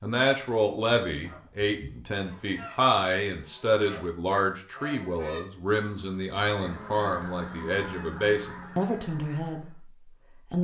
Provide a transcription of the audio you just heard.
A natural levee, 8 and 10 feet high and studded with large tree willows, rims in the island farm like the edge of a basin. Never turned her head.